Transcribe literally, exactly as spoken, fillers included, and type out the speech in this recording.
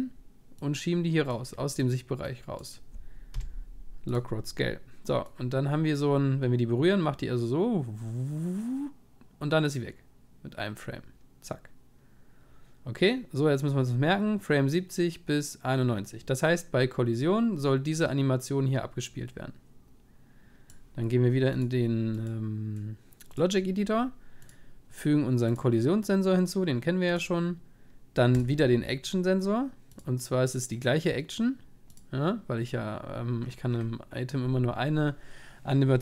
und schieben die hier raus, aus dem Sichtbereich raus. Lockrod Scale. So, und dann haben wir so ein, wenn wir die berühren, macht die also so und dann ist sie weg. Mit einem Frame. Zack. Okay, so, jetzt müssen wir uns das merken. Frame siebzig bis einundneunzig. Das heißt, bei Kollision soll diese Animation hier abgespielt werden. Dann gehen wir wieder in den ähm, Logic Editor, fügen unseren Kollisionssensor hinzu, den kennen wir ja schon. Dann wieder den Action-Sensor. Und zwar ist es die gleiche Action. Ja, weil ich ja, ähm, ich kann einem Item immer nur eine Animation